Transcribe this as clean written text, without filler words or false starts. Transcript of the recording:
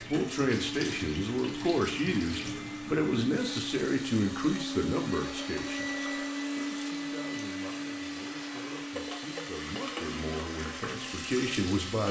Full train stations were of course used, but it was necessary to increase the number of stations. Those 2,000 miles of rail trail consumed a month or more when transportation was by